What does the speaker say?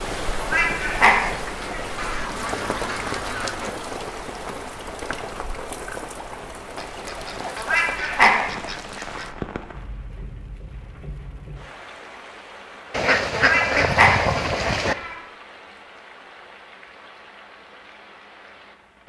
(no speech)